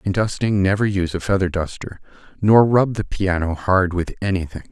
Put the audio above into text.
In dusting, never use a feather duster, nor rub the piano hard with anything.